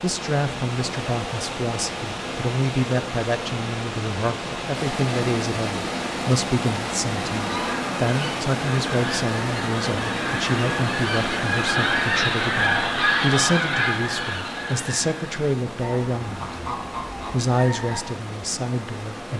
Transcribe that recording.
This draft from Mr. Dawkins' philosophy could only be met by that genuine believer that everything that is at all must begin at the same time. Then, tucking his wife's arm under his arm, that she might not be left for herself to consider the game, he descended to the leastway. As the secretary looked all around him, his eyes rested on a side door